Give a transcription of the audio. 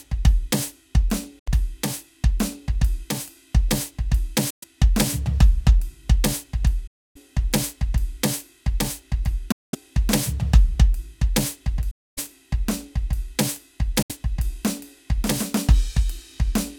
(no speech)